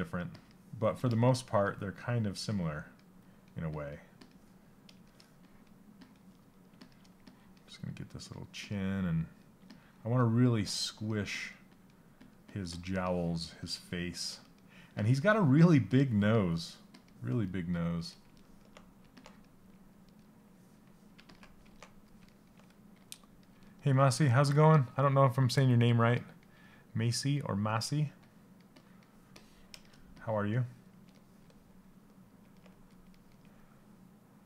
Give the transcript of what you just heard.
different, but for the most part, they're kind of similar in a way. Just going to get this little chin, and I want to really squish his jowls, his face. And he's got a really big nose. Really big nose. Hey, Massey, how's it going? I don't know if I'm saying your name right. Macy or Massey? How are you?